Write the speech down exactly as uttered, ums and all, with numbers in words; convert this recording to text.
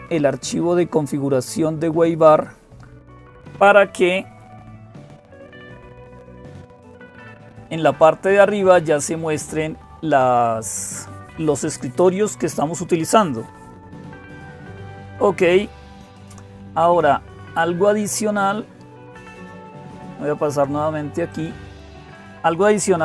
el archivo de configuración de Waybar para que en la parte de arriba ya se muestren las, los escritorios que estamos utilizando. Ok, ahora algo adicional, voy a pasar nuevamente aquí, algo adicional